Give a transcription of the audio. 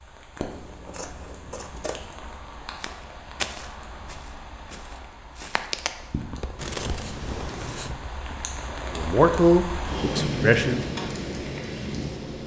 Remarkable expression